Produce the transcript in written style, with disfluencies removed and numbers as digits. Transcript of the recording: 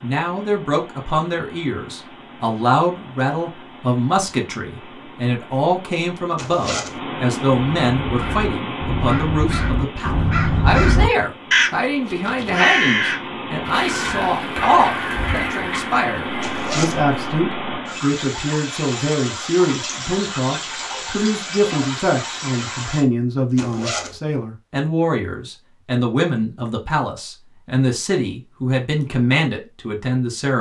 Now there broke upon their ears a loud rattle of musketry, and it all came from above, as though men were fighting upon the roofs of the palace. I was there, hiding behind the hangings, and I saw all that transpired. This accident, which appeared so very serious to Pencroft, produced different effects on the companions of the honest sailor, and warriors, and the women of the palace, and the city who had been commanded to attend the ceremony.